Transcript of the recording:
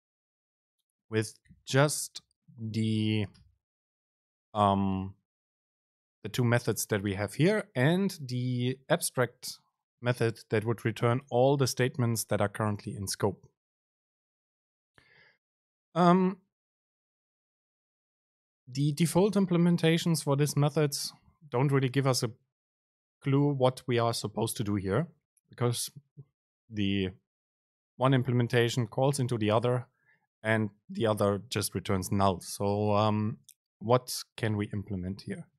with just the 2 methods that we have here and the abstract method that would return all the statements that are currently in scope. The default implementations for these methods don't really give us a clue what we are supposed to do here, because the one implementation calls into the other and the other just returns null. So what can we implement here?